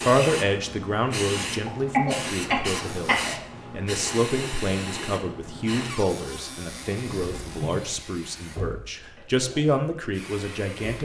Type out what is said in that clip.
Farther edge, the ground rose gently from the creek toward the hills, and this sloping plain was covered with huge boulders and a thin growth of large spruce and birch. Just beyond the creek was a gigantic